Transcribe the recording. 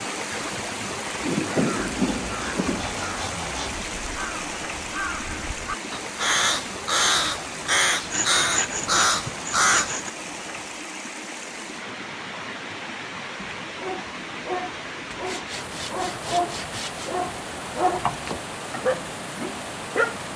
(no speech)